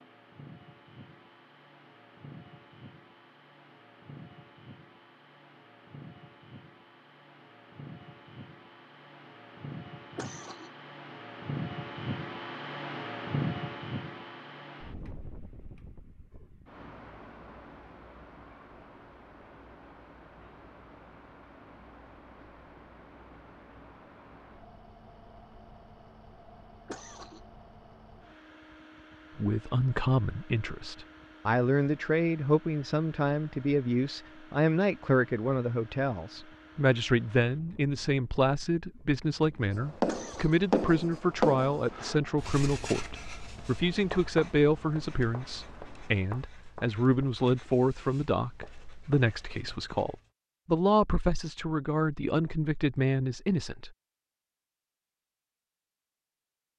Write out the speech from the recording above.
With uncommon interest. I learned the trade, hoping sometime to be of use. I am night clerk at one of the hotels. Magistrate then, in the same placid, businesslike manner, committed the prisoner for trial at the Central Criminal Court, refusing to accept bail for his appearance, and, as Reuben was led forth from the dock, the next case was called. The law professes to regard the unconvicted man as innocent.